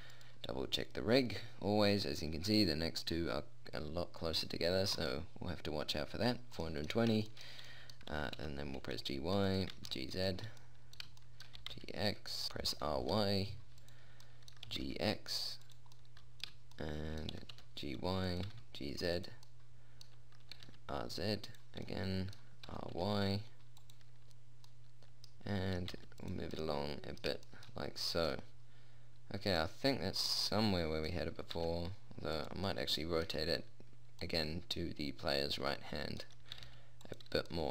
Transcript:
Double check the rig always. As you can see, the next two are a lot closer together, so we'll have to watch out for that. 420, and then we'll press GY, GZ, GX, press RY, GX, and GY, GZ, RZ, again, RY, and we'll move it along a bit like so. Okay, I think that's somewhere where we had it before, although I might actually rotate it again to the player's right hand a bit more.